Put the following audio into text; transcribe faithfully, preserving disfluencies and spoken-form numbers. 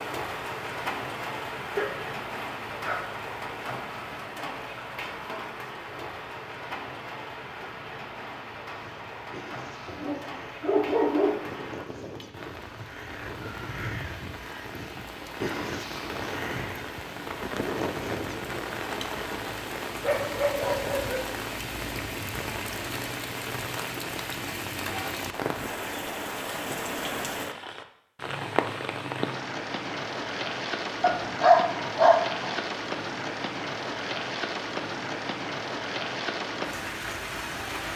(no speech)